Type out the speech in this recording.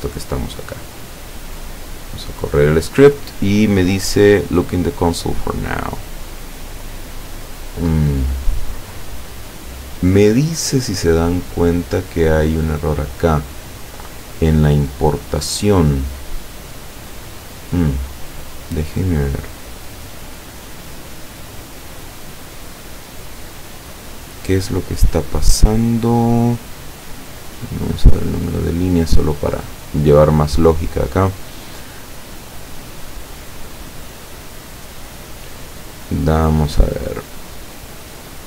que estamos acá. Vamos a correr el script y me dice look in the console for now. Me dice, si se dan cuenta, que hay un error acá en la importación. Déjenme ver. ¿Qué es lo que está pasando? Vamos a ver el número de líneas solo para llevar más lógica acá. Vamos a ver.